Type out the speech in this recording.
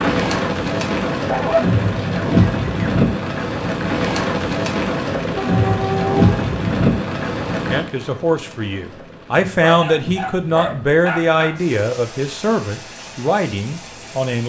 Kent is a horse for you. I found that he could not bear the idea of his servant riding on a